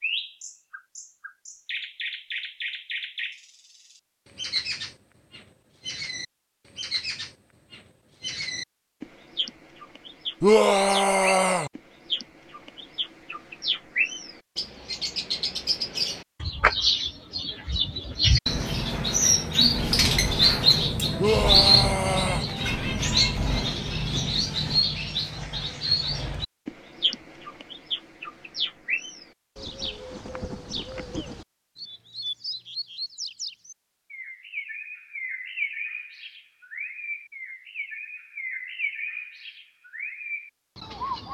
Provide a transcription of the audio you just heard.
(no speech)